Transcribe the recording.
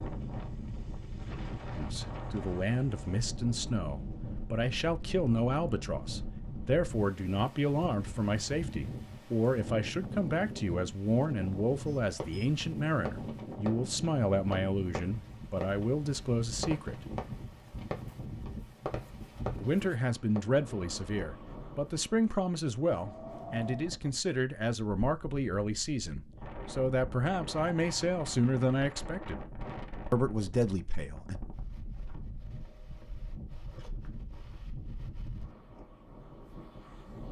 through the land of mist and snow, but I shall kill no albatross. Therefore do not be alarmed for my safety, or if I should come back to you as worn and woeful as the ancient mariner, you will smile at my illusion, but I will disclose a secret. The winter has been dreadfully severe, but the spring promises well, and it is considered as a remarkably early season, so that perhaps I may sail sooner than I expected. Herbert was deadly pale.